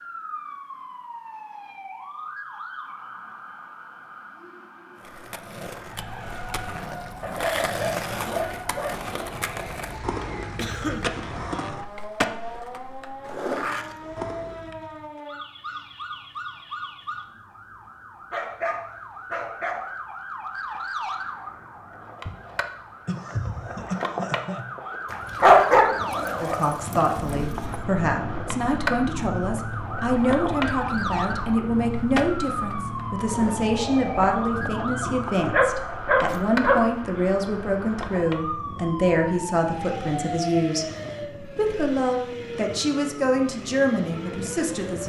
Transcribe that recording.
Cocks thoughtfully. Perhaps. Tonight going to trouble us. I know what I'm talking about, and it will make no difference. With a sensation of bodily faintness he advanced. At one point the rails were broken through, and there he saw the footprints of his ewes. With her love that she was going to Germany with her sister this